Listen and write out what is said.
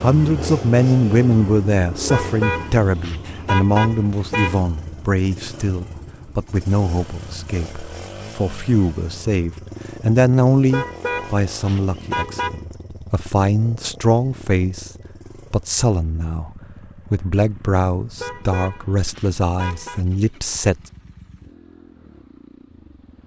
Hundreds of men and women were there, suffering terribly, and among them was Yvonne, brave still, but with no hope of escape, for few were saved, and then only by some lucky accident. A fine, strong face, but sullen now, with black brows, dark, restless eyes, and lips set.